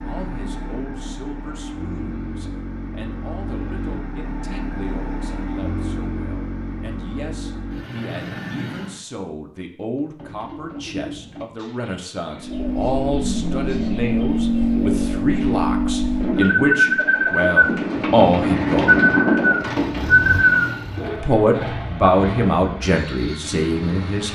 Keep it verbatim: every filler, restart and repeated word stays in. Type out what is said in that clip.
all his old silver spoons, and all the little intaglios he loved so well. And yes, he had even sold the old copper chest of the Renaissance, all studded nails with three locks, in which, well, all had gone. The poet bowed him out gently, saying in his